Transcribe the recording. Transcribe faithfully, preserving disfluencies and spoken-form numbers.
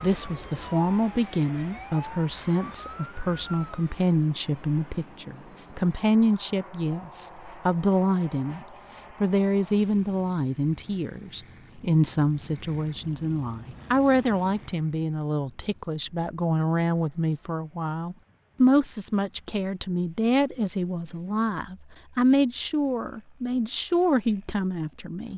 This was the formal beginning of her sense of personal companionship in the picture. Companionship, yes, of delight in it, for there is even delight in tears in some situations in life. I rather liked him being a little ticklish about going around with me for a while. Most as much cared to me dead as he was alive. I made sure, made sure he'd come after me.